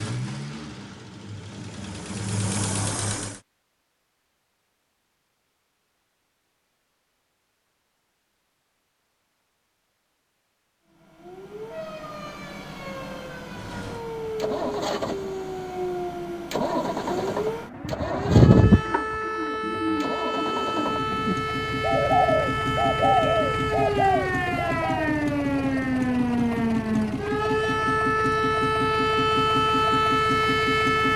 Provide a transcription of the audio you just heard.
(no speech)